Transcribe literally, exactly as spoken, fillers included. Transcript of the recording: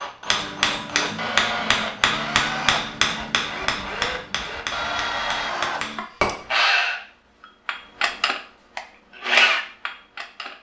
(no speech)